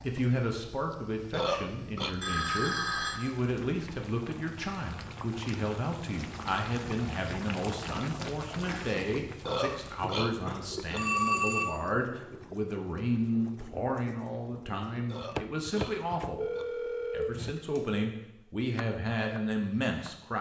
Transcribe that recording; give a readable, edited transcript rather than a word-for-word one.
If you had a spark of affection in your nature, you would at least have looked at your child, which he held out to you. I had been having a most unfortunate day, 6 hours on a stand on the boulevard, with the rain pouring all the time. It was simply awful. Ever since opening, we have had an immense crowd.